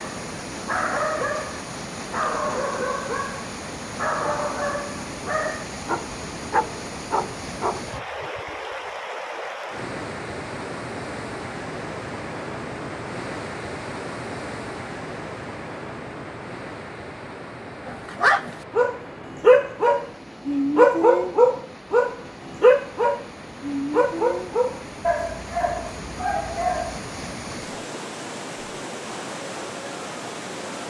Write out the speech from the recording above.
(no speech)